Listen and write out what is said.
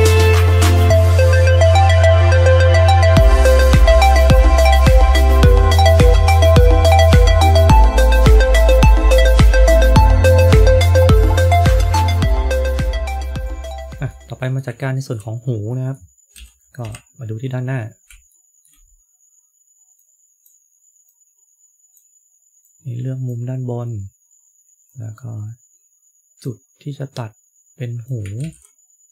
ต่อไปมาจัดการในส่วนของหูนะครับก็มาดูที่ด้านหน้าเลือกมุมด้านบนแล้วก็จุดที่จะตัดเป็นหู